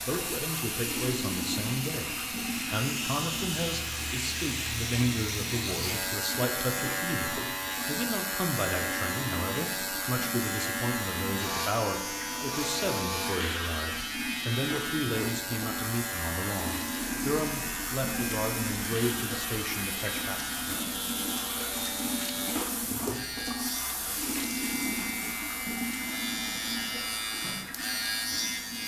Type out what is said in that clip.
Both weddings will take place on the same day, and Conniston has escaped the dangers of the war with a slight touch of fever. He did not come by that train, however, much to the disappointment of those at the Bower. It was 7 before he arrived, and then the 3 ladies came out to meet them on the lawn. Durham left the garden and drove to the station to fetch passengers.